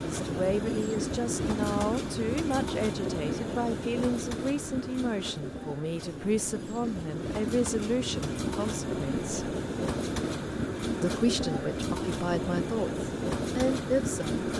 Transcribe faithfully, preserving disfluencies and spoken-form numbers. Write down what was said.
Mister Waverley is just now too much agitated by feelings of recent emotion for me to press upon him a resolution of consequence. The question which occupied my thoughts, and if so,